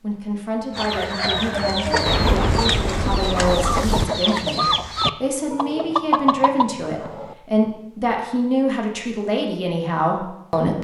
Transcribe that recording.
When confronted by their indignant they said maybe he had been driven to it, and that he knew how to treat a lady anyhow.